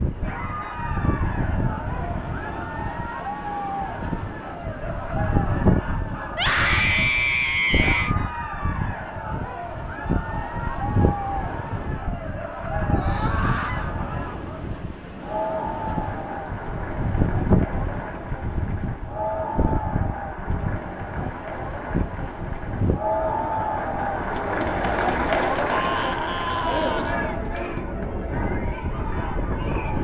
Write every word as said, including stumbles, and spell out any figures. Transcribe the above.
(no speech)